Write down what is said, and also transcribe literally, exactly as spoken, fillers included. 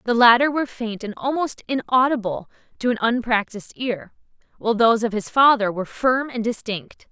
The latter were faint and almost inaudible to an unpracticed ear, while those of his father were firm and distinct.